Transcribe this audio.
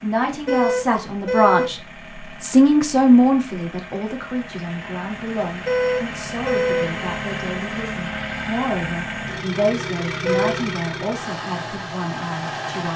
The nightingale sat on the branch, singing so mournfully that all the creatures on the ground below went sorrowfully about their daily business. Moreover, in those days the nightingale also had but one eye to